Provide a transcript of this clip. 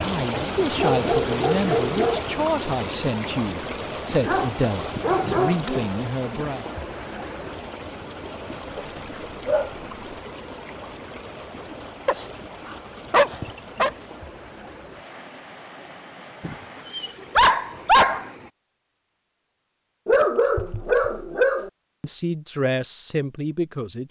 "I wish I could remember which chart I sent you," said Adela, wrinkling her brow. She dressed simply because it's